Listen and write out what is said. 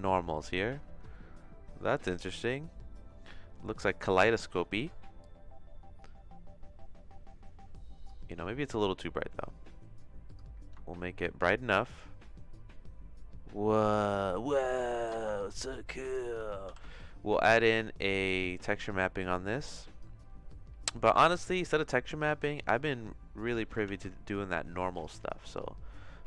normals here. That's interesting. Looks like kaleidoscopy. You know, maybe it's a little too bright though. We'll make it bright enough. Whoa, whoa, so cool. We'll add in a texture mapping on this. But honestly, instead of texture mapping, I've been really privy to doing that normal stuff. So